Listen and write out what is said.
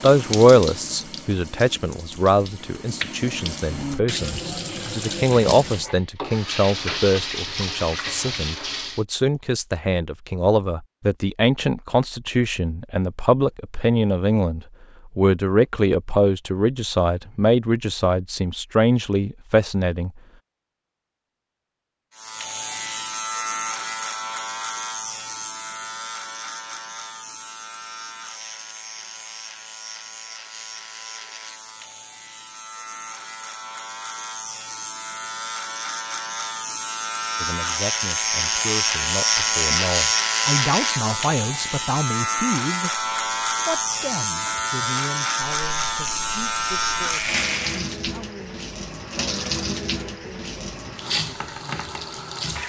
Those royalists whose attachment was rather to institutions than to persons, to the kingly office than to King Charles I or King Charles II, would soon kiss the hand of King Oliver. That the ancient constitution and the public opinion of England were directly opposed to regicide made regicide seem strangely fascinating. With an exactness and purity not before known. I doubt thou fail'st, but thou may thieve. What then? Giving in showers of sweet discourse, and towering